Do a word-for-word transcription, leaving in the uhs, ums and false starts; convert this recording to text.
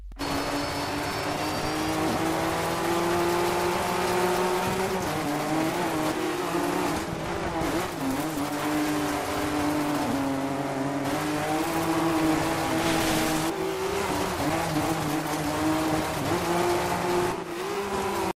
(no speech)